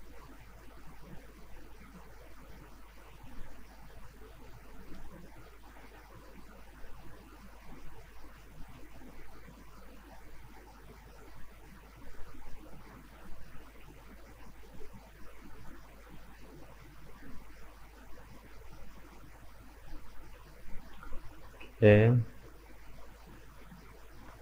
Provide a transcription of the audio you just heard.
Okay.